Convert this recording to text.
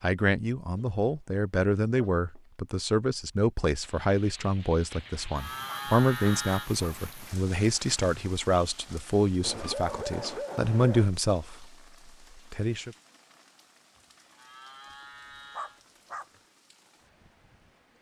I grant you, on the whole, they are better than they were, but the service is no place for highly strung boys like this one. Farmer Green's nap was over, and with a hasty start he was roused to the full use of his faculties. Let him undo himself. Teddy shook.